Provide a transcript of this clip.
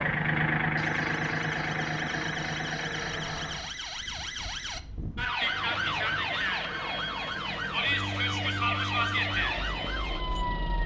(no speech)